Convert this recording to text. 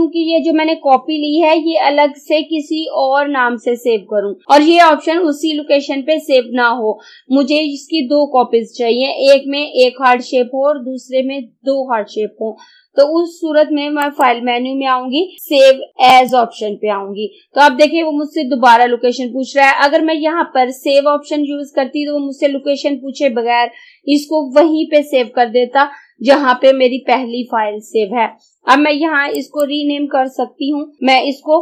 क्योंकि ये जो मैंने कॉपी ली है ये अलग से किसी और नाम से सेव करूं और ये ऑप्शन उसी लोकेशन पे सेव ना हो। मुझे इसकी 2 कॉपीज चाहिए, एक में एक हार्ट शेप हो और दूसरे में 2 हार्ट शेप हो। तो उस सूरत में मैं फाइल मेन्यू में आऊंगी, सेव एज ऑप्शन पे आऊंगी। तो आप देखिए वो मुझसे दोबारा लोकेशन पूछ रहा है। अगर मैं यहाँ पर सेव ऑप्शन यूज करती तो वो मुझसे लोकेशन पूछे बगैर इसको वहीं पे सेव कर देता जहां पे मेरी पहली फाइल सेव है। अब मैं यहाँ इसको रीनेम कर सकती हूँ। मैं इसको